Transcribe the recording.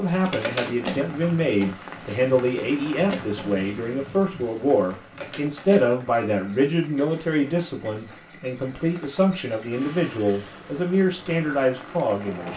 happened had the attempt been made to handle the AEF this way during the First World War, instead of by that rigid military discipline and complete assumption of the individual as a mere standardized cog in the machine.